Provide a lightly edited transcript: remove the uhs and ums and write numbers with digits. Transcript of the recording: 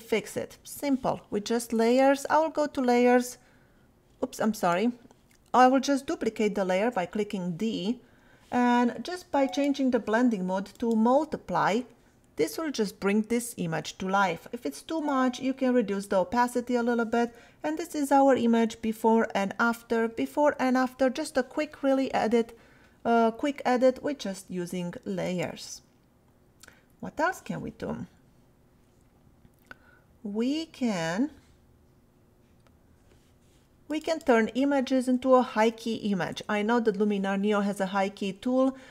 fix it. Simple, with just layers. I will go to layers. Oops, I'm sorry. I will just duplicate the layer by clicking D, and just by changing the blending mode to multiply, this will just bring this image to life. If it's too much, you can reduce the opacity a little bit, and this is our image before and after. Before and after, just a quick edit with just using layers. What else can we do? We can turn images into a high key image. I know that Luminar Neo has a high key tool,